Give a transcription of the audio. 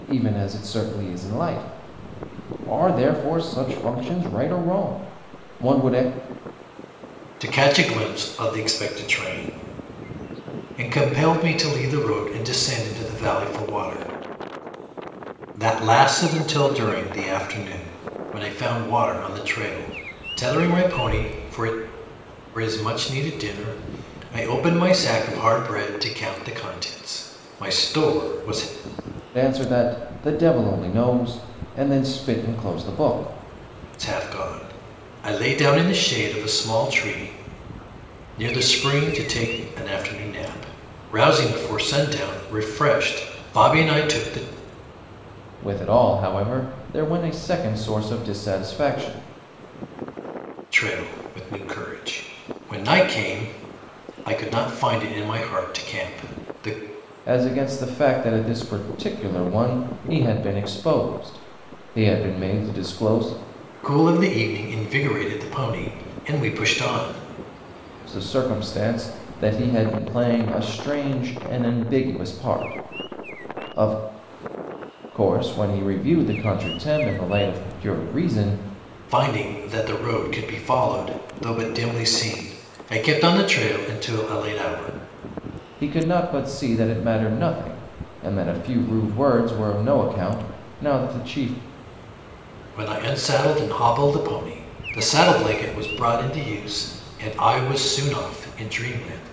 even as it certainly is in life. Are therefore such functions right or wrong? One would to catch a glimpse of the expected train, and compelled me to leave the road and descend into the valley for water. That lasted until during the afternoon, when I found water on the trail. Tethering my pony for his much-needed dinner, I opened my sack of hard bread to count the contents. My store was... The answer that the devil only knows, and then spit and close the book. It's half gone. I lay down in the shade of a small tree near the spring to take an afternoon nap. Rousing before sundown, refreshed, Bobby and I took the... With it all, however, there went a second source of dissatisfaction. Trail with new courage. When night came, I could not find it in my heart to camp. As against the fact that at this particular one, he had been exposed. He had been made to disclose. Cool of the evening invigorated the pony, and we pushed on. It was the circumstance that he had been playing a strange and ambiguous part. Of course, when he reviewed the country Thames in the light of pure reason, finding that the road could be followed, though but dimly seen, I kept on the trail until a late hour. He could not but see that it mattered nothing, and that a few rude words were of no account, now that the chief... When I unsaddled and hobbled the pony, the saddle blanket was brought into use, and I was soon off in dreamland.